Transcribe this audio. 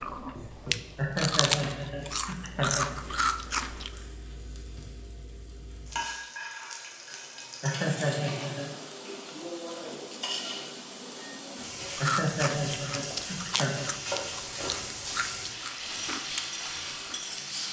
(no speech)